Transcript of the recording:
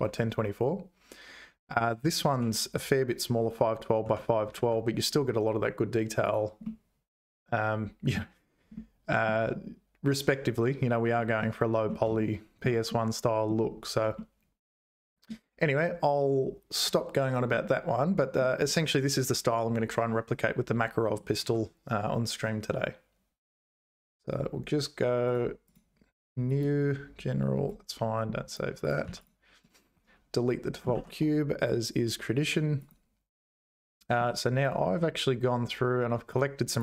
by 1024. This one's a fair bit smaller, 512 by 512, but you still get a lot of that good detail. Respectively, you know, we are going for a low poly PS1 style look. So anyway, I'll stop going on about that one, but essentially this is the style I'm going to try and replicate with the Makarov pistol on stream today. So we'll just go new general, that's fine, don't save that. Delete the default cube as is tradition. So now I've actually gone through and I've collected some